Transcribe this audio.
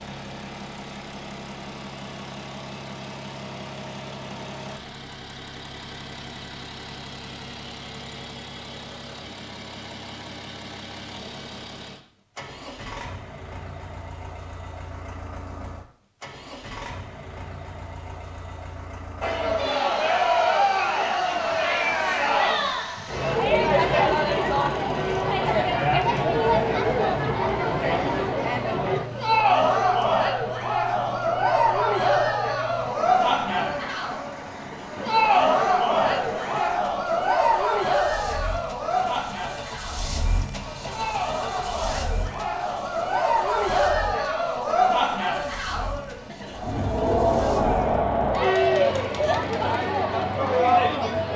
(no speech)